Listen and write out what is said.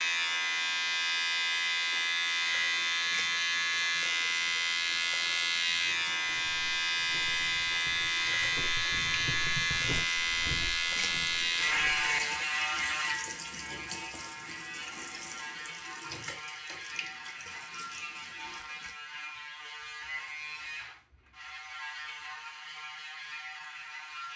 (no speech)